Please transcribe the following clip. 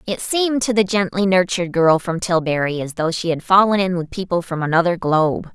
It seemed to the gently nurtured girl from Tilbury as though she had fallen in with people from another globe.